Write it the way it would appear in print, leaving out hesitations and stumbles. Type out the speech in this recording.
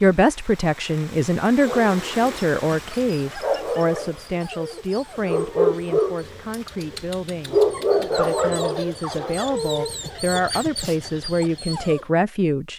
Your best protection is an underground shelter or cave, or a substantial steel-framed or reinforced concrete building. But if none of these is available, there are other places where you can take refuge.